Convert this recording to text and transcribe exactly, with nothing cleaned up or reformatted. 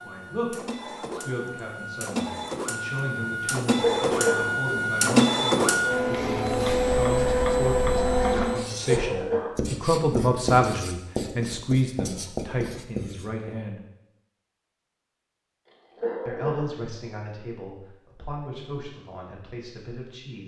Look, you have the captain suddenly, and showing him the two notes holding by one sensation. He crumpled them up savagely and squeezed them tight in his right hand. Their elbows resting on a table, upon which Oceanvon had placed a bit of cheese